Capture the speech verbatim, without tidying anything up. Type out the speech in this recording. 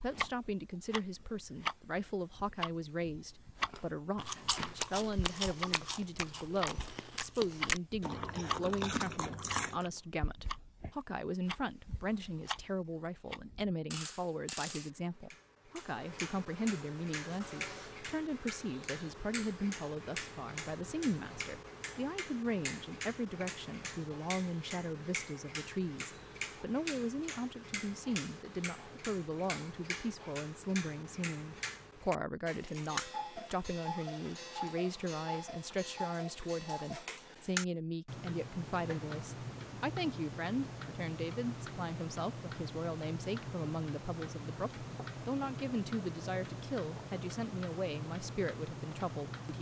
Without stopping to consider his person, the rifle of Hawkeye was raised, but a rock, which fell on the head of one of the fugitives below, exposed the indignant and glowing countenance of honest Gamut. Hawkeye was in front, brandishing his terrible rifle and animating his followers by his example. Hawkeye, who comprehended their meaning glances, turned and perceived that his party had been followed thus far by the singing master. The eye could range in every direction through the long and shadowed vistas of the trees, but nowhere was any object to be seen that did not properly belong to the peaceful and slumbering scenery. Cora regarded him not. Dropping on her knees, she raised her eyes and stretched her arms toward heaven, saying in a meek and yet confiding voice, "I thank you, friend," returned David, supplying himself with his royal namesake from among the pebbles of the brook. "Though not given to the desire to kill, had you sent me away, my spirit would have been troubled."